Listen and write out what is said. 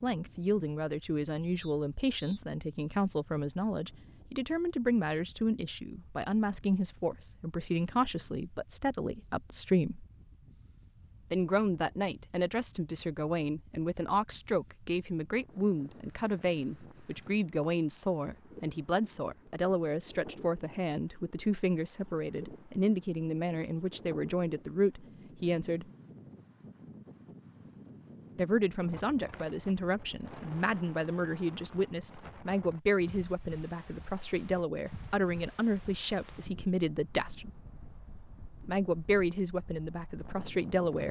length, yielding rather to his unusual impatience than taking counsel from his knowledge, he determined to bring matters to an issue by unmasking his force and proceeding cautiously but steadily up the stream. Then groaned that knight, and addressed him to Sir Gawain, and with an awk stroke gave him a great wound and cut a vein, which grieved Gawain sore, and he bled sore. Adelaware stretched forth a hand, with the 2 fingers separated, and indicating the manner in which they were joined at the root, he answered. Diverted from his object by this interruption, and maddened by the murder he had just witnessed, Magua buried his weapon in the back of the prostrate Delaware, uttering an unearthly shout as he committed the dastardly